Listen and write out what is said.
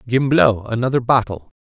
Gimblot, another bottle.